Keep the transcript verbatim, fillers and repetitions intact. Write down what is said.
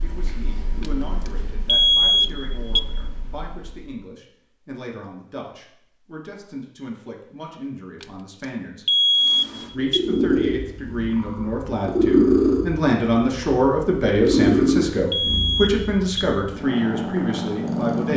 It was he who inaugurated that privateering warfare by which the English, and later on the Dutch, were destined to inflict much injury upon the Spaniards, reached the thirty-eighth degree of north latitude, and landed on the shore of the Bay of San Francisco, which had been discovered three years previously by Bodega.